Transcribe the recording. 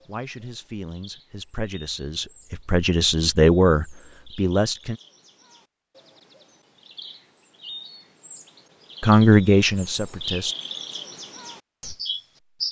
Why should his feelings, his prejudices, if prejudices they were, be less congregation of separatists